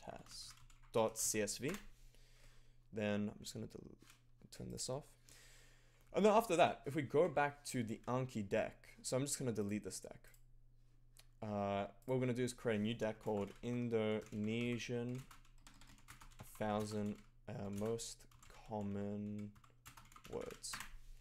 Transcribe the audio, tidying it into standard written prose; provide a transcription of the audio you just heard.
pass.csv. Then I'm just going to turn this off. And then after that, if we go back to the Anki deck, so I'm just going to delete this deck. What we're going to do is create a new deck called Indonesian 1000 most common words.